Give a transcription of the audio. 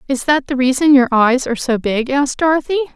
Is that the reason your eyes are so big? Asked Dorothy.